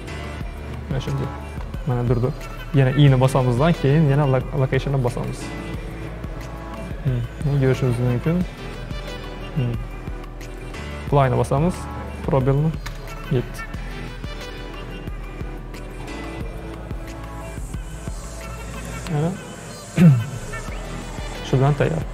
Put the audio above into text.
Mana shunday. Mana durdi. Yana i'ni bosamizdan keyin yana location'a bosamiz. Ko'rishingiz mumkin. Play'ni bosamiz. Probelni 7. Ana. Shu bilan tayyor.